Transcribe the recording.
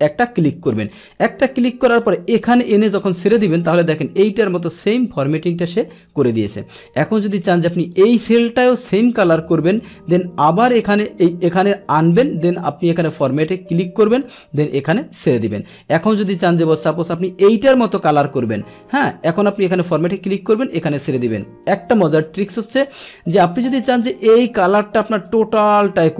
একটা ক্লিক করবেন। একটা ক্লিক করার পরে এখানে এনে যখন ছেড়ে দিবেন তাহলে দেখেন এইটার মতো সেম ফরম্যাটিংটা সে করে দিয়েছে। এখন যদি চান যে আপনি এই সেলটাও সেম কালার করবেন, দেন আবার এখানে আনবেন, দেন আপনি এখানে ফরম্যাটে ক্লিক করবেন, দেন এখানে ছেড়ে দিবেন। এখন যদি চান যে সাপোজ আপনি এইটার মতো কালার করবেন, হ্যাঁ, এখন আপনি এখানে ফরম্যাটে ক্লিক করবেন, এখানে ছেড়ে দিবেন। একটা মজার ট্রিক্স হচ্ছে যে আপনি যদি চান যে এই কালারটা আপনার টোটালটাই